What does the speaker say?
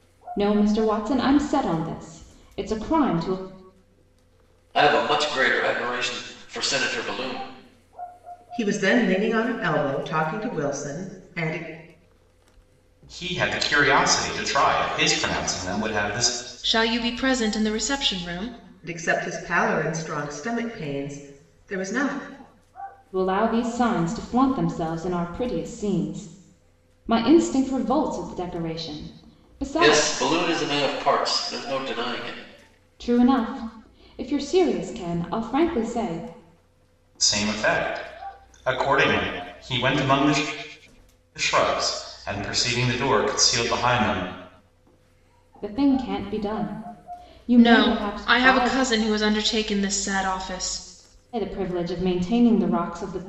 No, Mr. Watson, I'm set on this. It's a crime to... I have a much greater admiration for Senator Balloon. He was then leaning on an elbow, talking to Wilson, and... He had the curiosity to try if his pronouncing them would have this... Shall you be present in the reception room? Except his pallor and strong stomach pains, there was none. To allow these signs to flaunt themselves in our prettiest scenes. My instinct revolts at the decoration. Besides... Yes, Balloon is a man of parts. There's no denying it. True enough. If you're serious, Ken, I'll frankly say... Same effect. Accordingly, he went among the shrubs, and perceiving the door concealed behind them... The thing can't be done. I have a cousin who has undertaken this sad office. I have the privilege of maintaining the rocks of the